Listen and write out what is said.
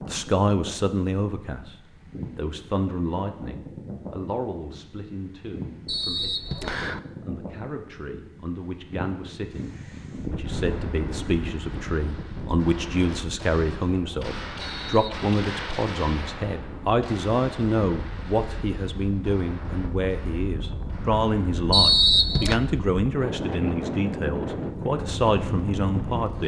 The sky was suddenly overcast. There was thunder and lightning. A laurel was split in two from it, and the carob tree under which Gan was sitting, which is said to be the species of tree on which Judas Iscariot hung himself, dropped one of its pods on his head. I desire to know what he has been doing and where he is. Trial in his life began to grow interested in these details, quite aside from his own part.